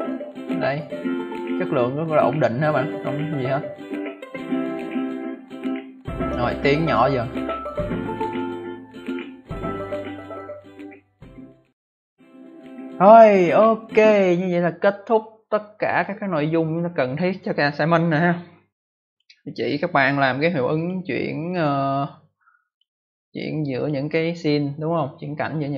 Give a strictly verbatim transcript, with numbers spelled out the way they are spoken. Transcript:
Đây, chất lượng rất là ổn định ha bạn, không gì hết. Rồi tiếng nhỏ dần. Rồi ok, như vậy là kết thúc tất cả các cái nội dung chúng ta cần thiết cho cái assignment này ha. Chỉ các bạn làm cái hiệu ứng chuyển uh, chuyển giữa những cái scene đúng không, chuyển cảnh giữa những